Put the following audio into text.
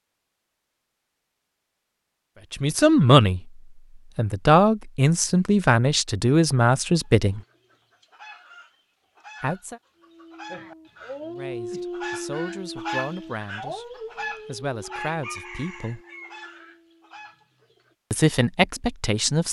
"Fetch me some money," and the dog instantly vanished to do his master's bidding. Outside, raised, the soldiers were drawn up round it, as well as crowds of people, as if in expectation of